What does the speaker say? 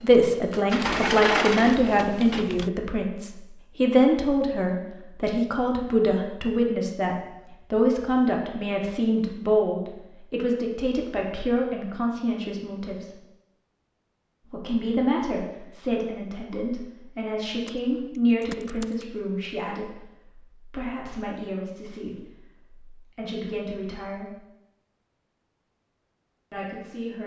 This at length obliged the nun to have an interview with the Prince. He then told her that he called Buddha to witness that, though his conduct may have seemed bold, it was dictated by pure and conscientious motives. "What can be the matter?" said an attendant, and as she came near to the Prince's room she added, "Perhaps my ear was deceived," and she began to retire. I could see her